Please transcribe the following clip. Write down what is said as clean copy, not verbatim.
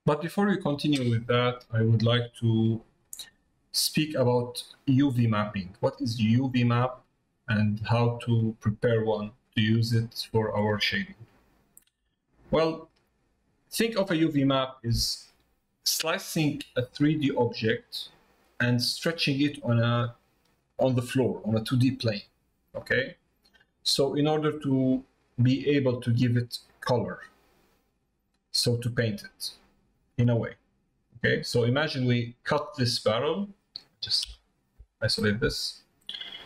But before we continue with that, I would like to speak about UV mapping. What is UV map and how to prepare one to use it for our shading? Well, think of a UV map as slicing a 3D object and stretching it on the floor, on a 2D plane, okay? So in order to be able to give it color, so to paint it in a way, okay? So imagine we cut this barrel, just isolate this.